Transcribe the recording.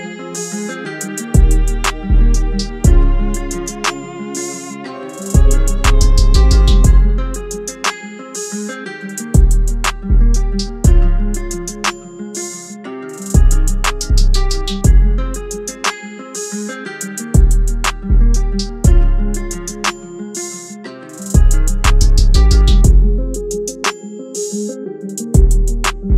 (no speech)